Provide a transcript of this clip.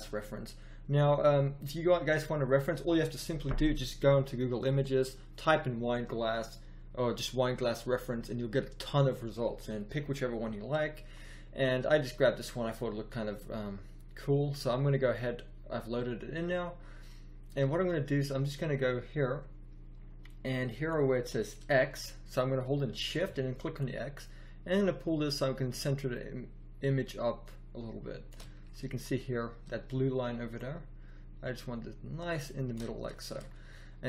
reference. Now, if you guys want a reference, all you have to simply do is just go into Google Images, type in wine glass, or just wine glass reference, and you'll get a ton of results, and pick whichever one you like. And I just grabbed this one. I thought it looked kind of cool, so I'm going to go ahead. I've loaded it in now, and what I'm going to do is I'm just going to go here, and here where it says X, so I'm going to hold in Shift and then click on the X, and I'm going to pull this so I can center the image up a little bit. So you can see here that blue line over there. I just want it nice in the middle like so.